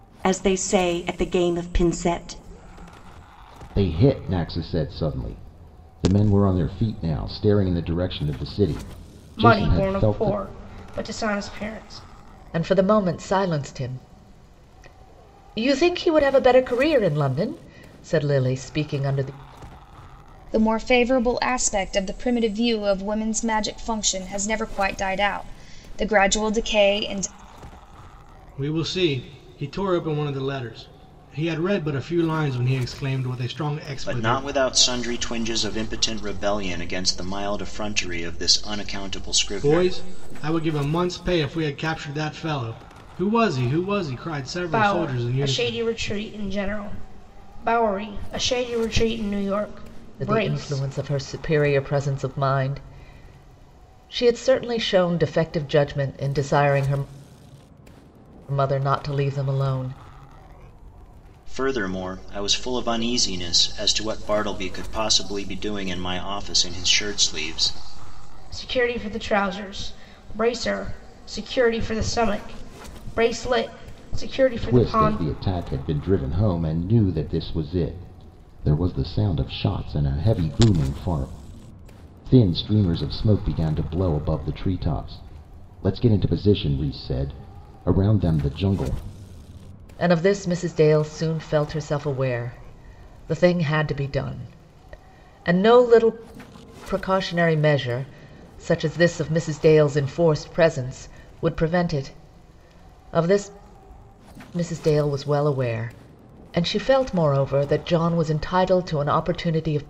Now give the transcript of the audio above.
as they say at the game of pincette. They hit, Naxus said suddenly. The men were on their feet now, staring in the direction of the city. Money born of poor, but dishonest parents. And for the moment silenced him. You think he would have a better career in London? Said Lily, speaking under the more favorable aspect of the primitive view of women's magic function has never quite died out. The gradual decay and... We will see. He tore open one of the letters. He had read but a few lines when he exclaimed with a strong expletive, "But not without sundry twinges of impotent rebellion against the mild effrontery of this unaccountable scrivener. Boys, I would give a month's pay if we had captured that fellow. Who was he? Who was he?" cried several soldiers in unison. A shady retreat in general. Bowery, a shady retreat in New York. The influence of her superior presence of mind. She had certainly shown defective judgment in desiring her mother not to leave them alone. Furthermore, I was full of uneasiness as to what Bartleby could possibly be doing in my office in his shirt sleeves. Security for the trousers. Bracer, security for the stomach. Bracelet, security for the palm. The attack had been driven home and knew that this was it. There was the sound of shots and a heavy booming far. Thin streamers of smoke began to blow above the treetops. "Let's get into position," Reese said. "Around them the jungle." And of this Mrs. Dale soon felt herself aware. The thing had to be done. And no little precautionary measure, such as this of Mrs. Dale's enforced presence, would prevent it. Of this Mrs. Dale was well aware. And she felt, moreover, that John was entitled to an opportunity of